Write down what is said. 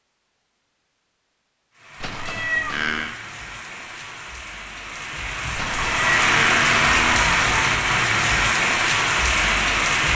(no speech)